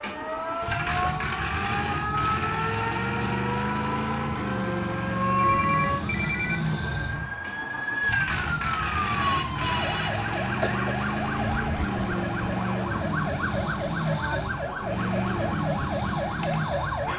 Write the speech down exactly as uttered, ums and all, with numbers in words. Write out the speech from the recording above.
(no speech)